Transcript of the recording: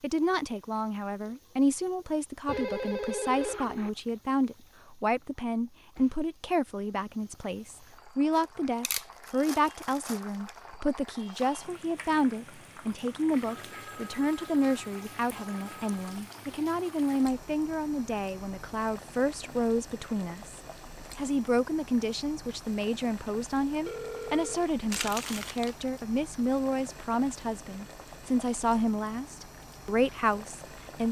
It did not take long, however, and he soon replaced the copybook in the precise spot in which he had found it, wiped the pen, and put it carefully back in its place, relocked the desk, hurried back to Elsie's room, put the key just where he had found it, and taking the book, returned to the nursery without having met anyone. I cannot even lay my finger on the day when the cloud first rose between us. Has he broken the conditions which the Major imposed on him, and asserted himself in the character of Miss Milroy's promised husband, since I saw him last? Great house,